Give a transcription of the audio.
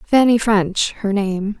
Fanny French, her name.